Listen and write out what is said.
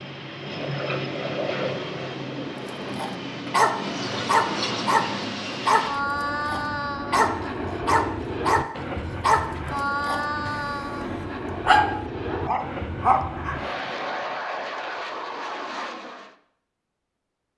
(no speech)